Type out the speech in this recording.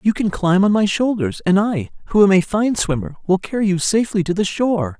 You can climb on my shoulders, and I, who am a fine swimmer, will carry you safely to the shore.